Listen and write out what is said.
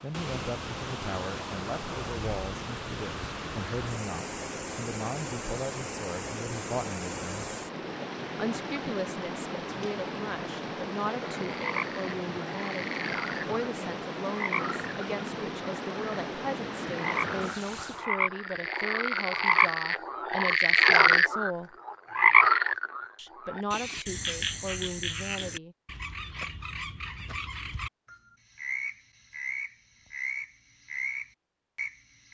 Then he went up into the tower, and leapt over walls into the ditch, and hurt him not. And anon he pulled out his sword, and would have foughten with them. Unscrupulousness gets rid of much, but not of toothache, or wounded vanity, or the sense of loneliness, against which, as the world at present stands, there is no security but a thoroughly healthy jaw and a just loving soul. But not of toothache or wounded vanity.